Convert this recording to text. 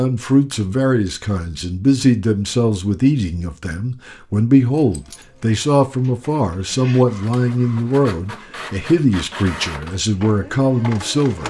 on fruits of various kinds, and busied themselves with eating of them, when behold, they saw from afar, somewhat lying in the road, a hideous creature, as it were a column of silver,